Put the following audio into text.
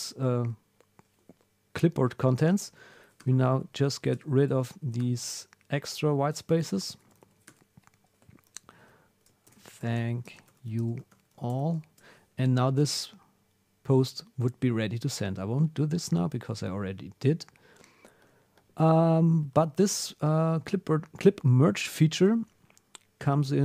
clipboard contents, we now just get rid of these extra white spaces. Thank you all. And now this post would be ready to send. I won't do this now because I already did. But this clip merge feature comes in